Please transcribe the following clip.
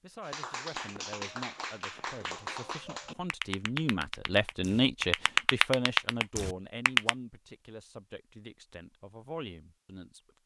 Besides, it is reckoned that there is not at this present a sufficient quantity of new matter left in nature to furnish and adorn any one particular subject to the extent of a volume.